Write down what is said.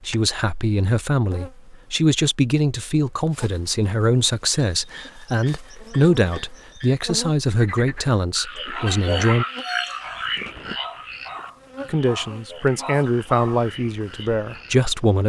She was happy in her family. She was just beginning to feel confidence in her own success, and, no doubt, the exercise of her great talents was an enjoyment. Conditions, Prince Andrew found life easier to bear. Just woman